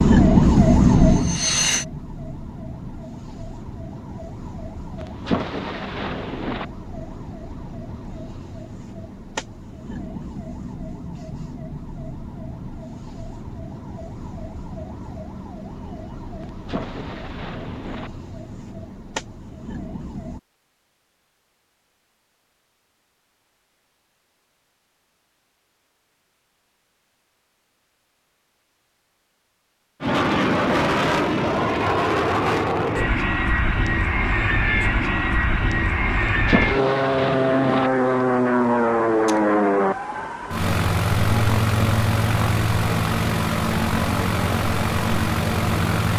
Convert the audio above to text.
(no speech)